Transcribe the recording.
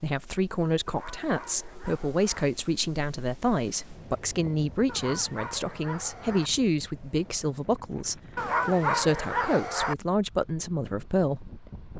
They have three-cornered cocked hats, purple waistcoats reaching down to their thighs, buckskin knee breeches, red stockings, heavy shoes with big silver buckles, long surtout coats with large buttons of mother of pearl.